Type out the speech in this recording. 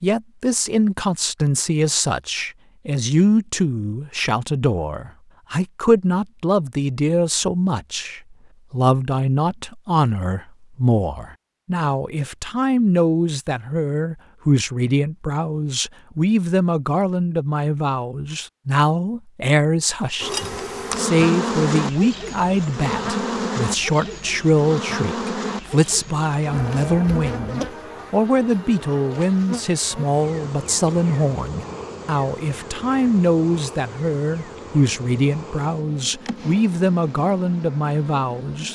Yet this inconstancy is such as you too shalt adore. I could not love thee, dear, so much, loved I not honour more. Now if Time knows that her whose radiant brows weave them a garland of my vows, now air is hushed, save for the weak-eyed bat with short shrill shriek flits by on leathern wing, or where the beetle winds his small but sullen horn. Now if Time knows that her whose radiant brows weave them a garland of my vows,